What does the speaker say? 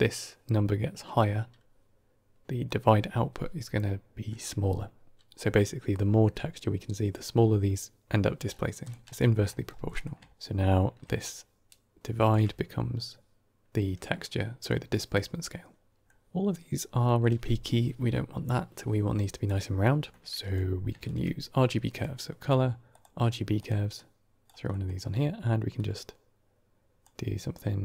this number gets higher, the divide output is going to be smaller. So basically the more texture we can see, the smaller these end up displacing. It's inversely proportional. So now this divide becomes the the displacement scale. All of these are really peaky. We don't want that. We want these to be nice and round. So we can use RGB curves. So color, RGB curves, throw one of these on here, and we can just do something